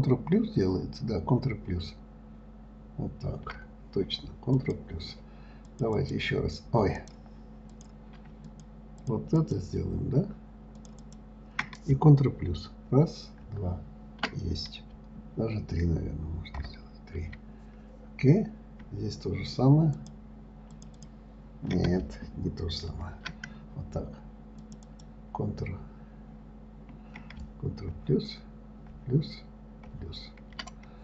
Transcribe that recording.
Ctrl плюс делается, да, Ctrl плюс. Вот так, точно, Ctrl плюс. Давайте еще раз. Ой. Вот это сделаем, да? И Ctrl плюс. Раз, два. Есть. Даже 3, наверное, можно сделать. 3. Окей. Здесь то же самое. Нет, не то же самое. Вот так. Ctrl плюс, плюс, плюс.